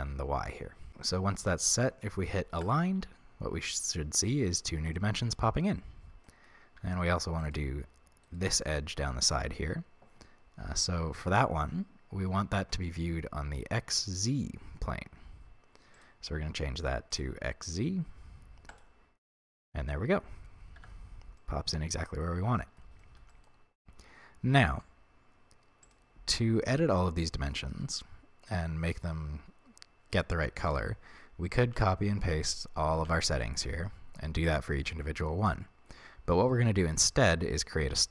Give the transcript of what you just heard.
and the Y here. So once that's set, if we hit aligned, what we should see is 2 new dimensions popping in. And we also want to do this edge down the side here. So for that one, we want that to be viewed on the XZ plane. So we're going to change that to XZ. And there we go. Pops in exactly where we want it. Now, to edit all of these dimensions and make them get the right color, we could copy and paste all of our settings here and do that for each individual one. But what we're going to do instead is create a